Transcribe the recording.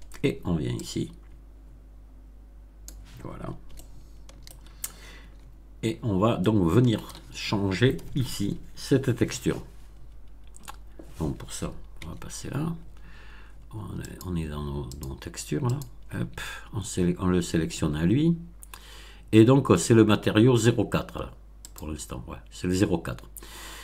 Et on vient ici. Voilà. Et on va donc venir changer ici cette texture. Donc pour ça, on va passer là. On est dans nos textures là. Hop, on le sélectionne à lui. Et donc c'est le matériau 04 là. Pour l'instant, ouais, c'est le 04.